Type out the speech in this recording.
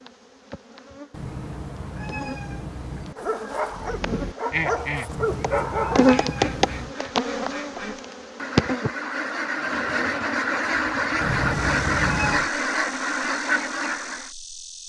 (no speech)